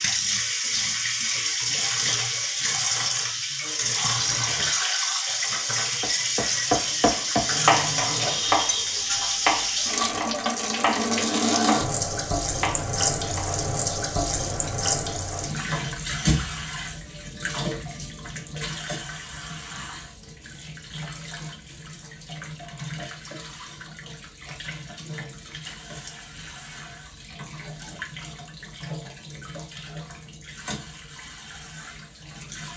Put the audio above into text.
(no speech)